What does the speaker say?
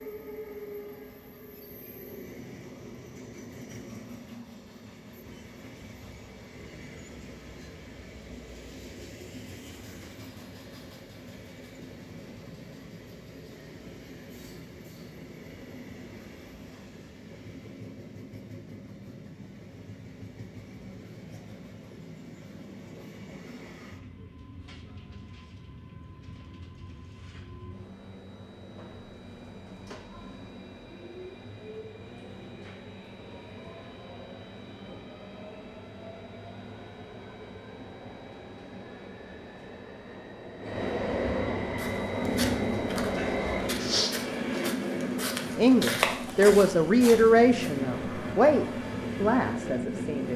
English. There was a reiteration of, wait, last, as it seemed.